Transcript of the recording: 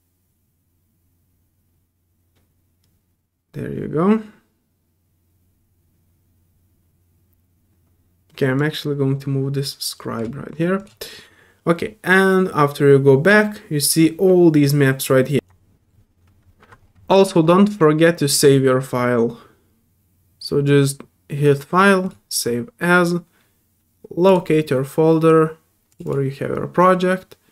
There you go. Okay, I'm actually going to move this scribe right here. Okay, and after you go back, you see all these maps right here. Also, don't forget to save your file. So just hit File, Save As, locate your folder where you have your project,